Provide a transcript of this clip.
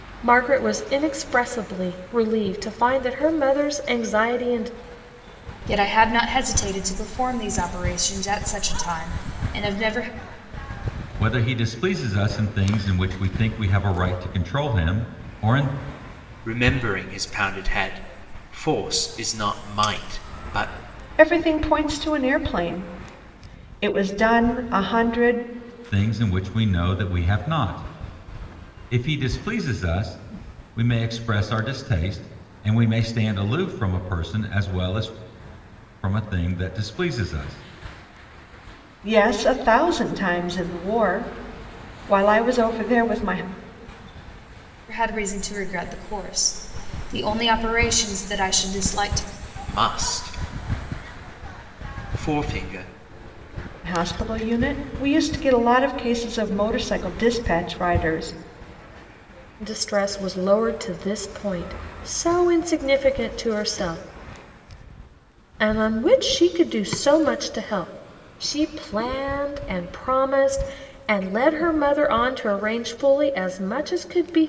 Margaret was inexpressibly relieved to find that her mother's anxiety and Yet I have not hesitated to perform these operations at such a time, and have never... Whether he displeases us in things in which we think we have a right to control him, or in... Remembering his pounded head, force is not might, but... Everything points to an airplane. It was done 100... Things in which we know that we have not. If he displeases us, we may express our distaste, and we may stand aloof from a person as well as from a thing that displeases us. Yes, 1,000 times in the war. While I was over there with my... I had reason to regret the course. The only operations that I should dislike to... Must. Forefinger. Hospital unit, we used to get a lot of cases of motorcycle dispatch riders. Distress was lowered to this point, so insignificant to herself, and on which she could do so much to help. She planned and promised and led her mother on to arrange fully as much as could be